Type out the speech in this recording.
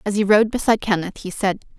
As he rode beside Kenneth, he said,